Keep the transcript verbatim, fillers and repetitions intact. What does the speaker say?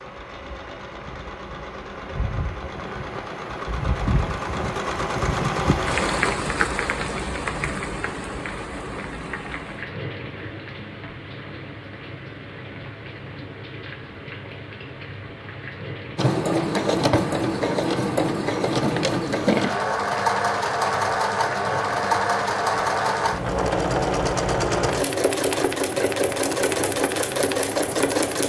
(no speech)